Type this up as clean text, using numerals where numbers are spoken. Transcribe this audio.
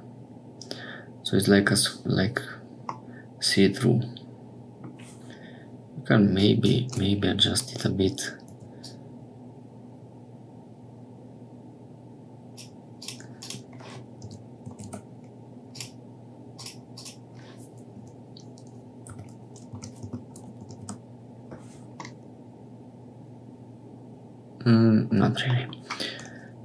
So it's like see-through. You can maybe adjust it a bit. Not really.